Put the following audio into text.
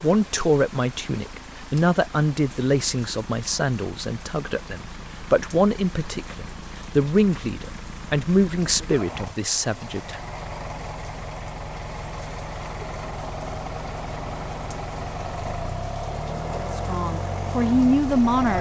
One tore at my tunic, another undid the lacings of my sandals and tugged at them, but one in particular, the ringleader and moving spirit of this savage attack. Strong, for he knew the monarch